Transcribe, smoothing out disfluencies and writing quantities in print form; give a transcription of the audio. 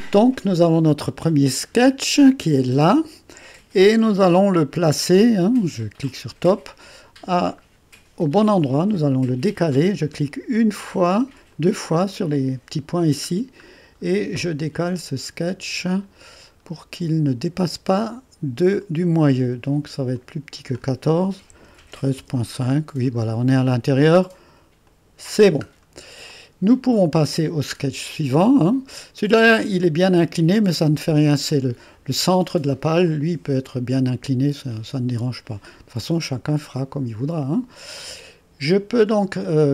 Donc nous avons notre premier sketch qui est là et nous allons le placer, je clique sur top, au bon endroit. Nous allons le décaler, je clique une fois, 2 fois sur les petits points ici et je décale ce sketch pour qu'il ne dépasse pas du moyeu. Donc ça va être plus petit que 14, 13.5, oui voilà, on est à l'intérieur, c'est bon. Nous pouvons passer au sketch suivant. Celui-là, il est bien incliné, mais ça ne fait rien. C'est le centre de la page, lui, peut être bien incliné, ça ne dérange pas. De toute façon, chacun fera comme il voudra. Je peux donc